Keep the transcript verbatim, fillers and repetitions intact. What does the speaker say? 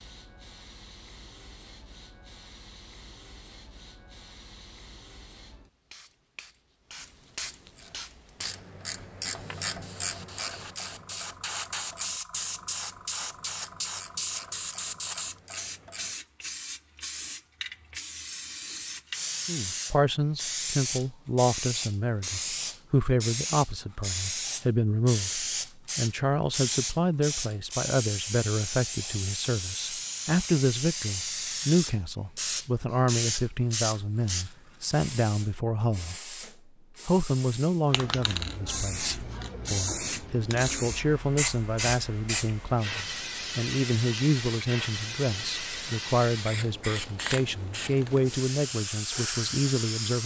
Parsons, Temple, Loftus, and Meredith, who favored the opposite party, had been removed, and Charles had supplied their place by others better affected to his service. After this victory, Newcastle, with an army of fifteen thousand men, sat down before Hull. Hotham was no longer governor of this place, for his natural cheerfulness and vivacity became clouded, and even his usual attention to dress, required by his birth and station, gave way to a negligence which was easily observable.